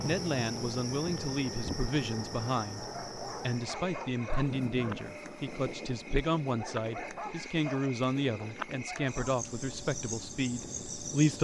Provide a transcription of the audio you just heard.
Ned Land was unwilling to leave his provisions behind, and despite the impending danger, he clutched his pig on one side, his kangaroos on the other, and scampered off with respectable speed.